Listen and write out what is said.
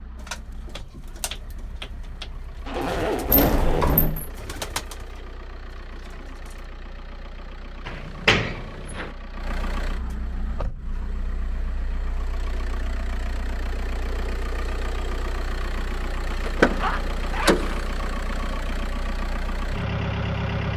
(no speech)